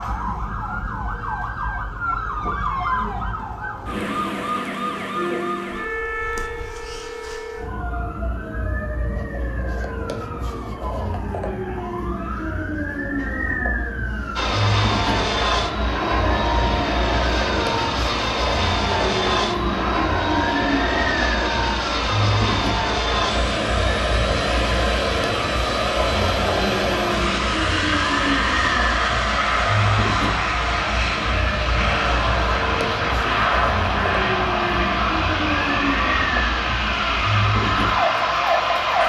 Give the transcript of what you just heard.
(no speech)